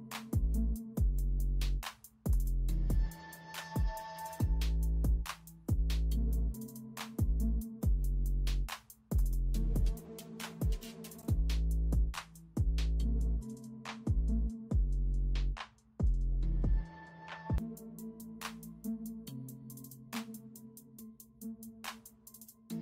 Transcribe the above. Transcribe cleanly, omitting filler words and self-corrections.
(no speech)